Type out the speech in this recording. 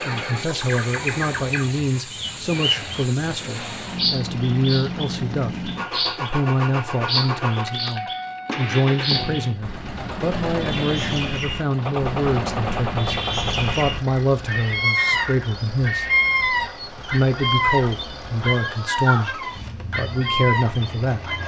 I confess, however, it was not by any means so much for the master as to be near Elsie Duff, of whom I now thought many times he owned, and joined in praising her. But my admiration ever found more words than tokens, and I thought my love to her was greater than his. The night would be cold and dark and stormy, but we cared nothing for that.